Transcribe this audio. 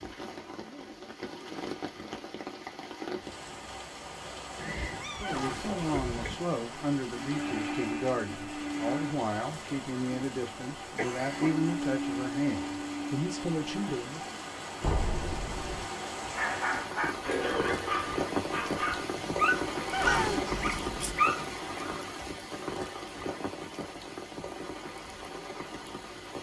Slow under the beaches to the garden, all the while keeping me at a distance without even the touch of her hand. Feliz con los children.